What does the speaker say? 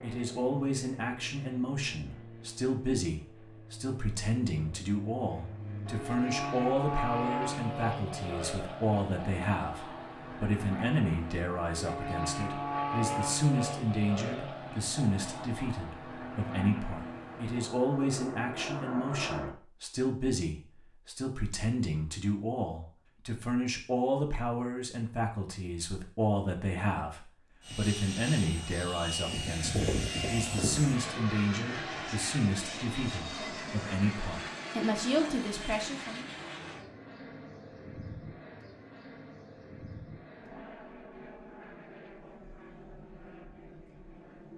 It is always in action and motion, still busy, still pretending to do all, to furnish all the powers and faculties with all that they have. But if an enemy dare rise up against it, it is the soonest endangered, the soonest defeated, of any part. It is always in action and motion, still busy, still pretending to do all, to furnish all the powers and faculties with all that they have. But if an enemy dare rise up against it, it is the soonest endangered, the soonest defeated, of any part. It must yield to this pressure from